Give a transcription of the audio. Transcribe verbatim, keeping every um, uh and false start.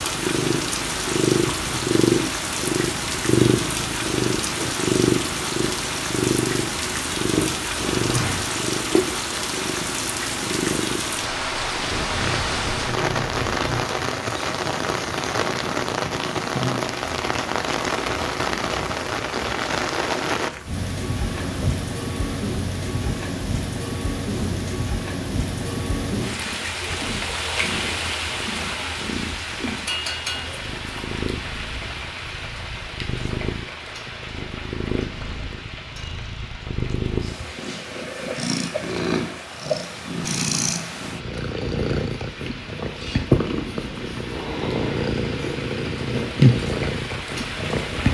(no speech)